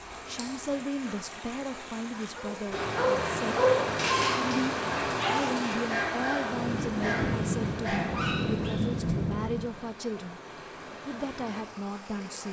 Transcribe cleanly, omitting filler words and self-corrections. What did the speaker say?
Shams al-Din despaired of finding his brother, but said, I will bear all bonds and make myself to him with reference to the marriage of our children. Would that I had not done so!